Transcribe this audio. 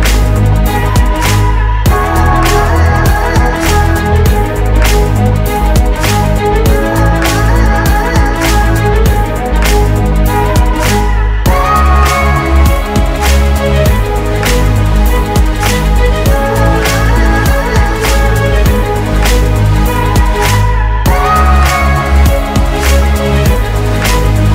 (no speech)